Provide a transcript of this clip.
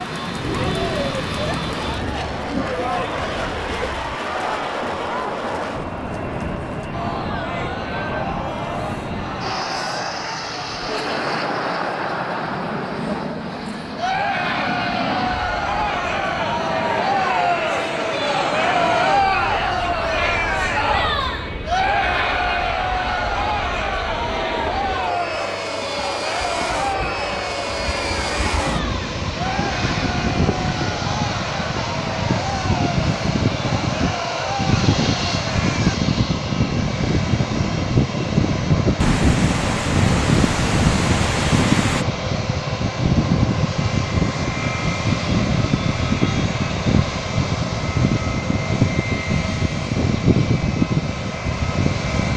(no speech)